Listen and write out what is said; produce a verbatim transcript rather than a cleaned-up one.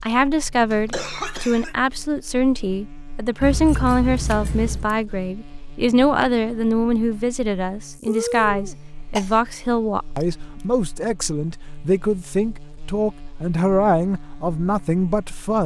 I have discovered to an absolute certainty that the person calling herself Miss Bygrave is no other than the woman who visited us in disguise at Vauxhall Walk. Most excellent. They could think, talk, and harangue of nothing but fun.